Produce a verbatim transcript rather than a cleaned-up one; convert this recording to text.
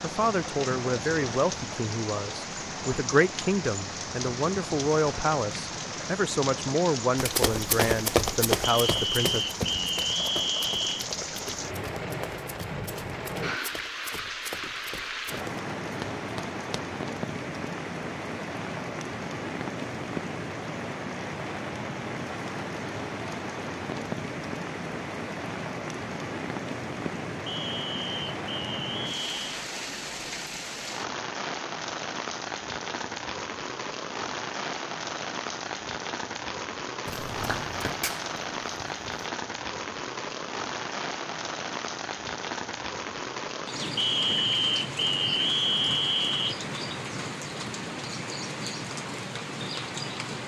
Her father told her what a very wealthy king he was, with a great kingdom and a wonderful royal palace, ever so much more wonderful and grand than the palace the princess.